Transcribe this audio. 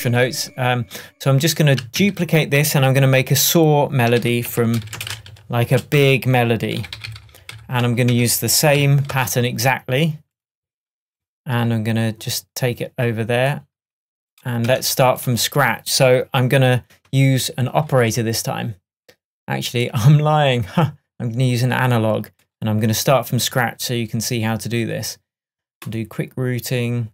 notes. So I'm just going to duplicate this, and I'm going to make a saw melody from like a big melody, and I'm going to use the same pattern exactly, and I'm going to just take it over there, and let's start from scratch. So I'm going to use an operator this time. Actually, I'm lying. I'm going to use an analog, and I'm going to start from scratch so you can see how to do this. I'll do quick routing.